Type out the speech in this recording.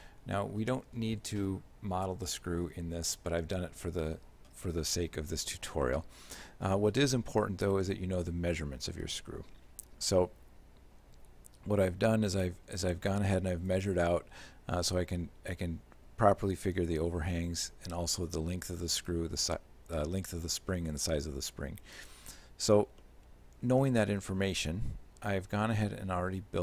Now we don't need to model the screw in this, but I've done it for the sake of this tutorial. What is important though is that you know the measurements of your screw. So what I've done is I've gone ahead and I've measured out so I can properly figure the overhangs and also the length of the screw, the length of the spring, and the size of the spring. So knowing that information, I've gone ahead and already built